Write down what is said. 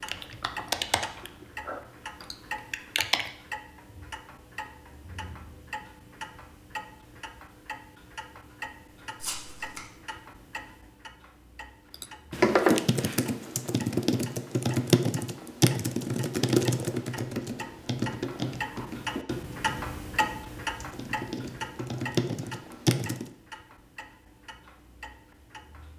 (no speech)